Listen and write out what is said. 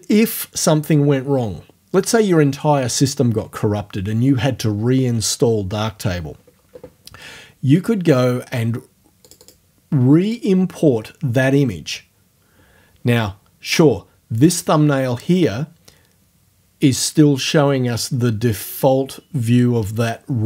if something went wrong, let's say your entire system got corrupted and you had to reinstall Darktable, you could go and re-import that image. Now, sure, this thumbnail here is still showing us the default view of that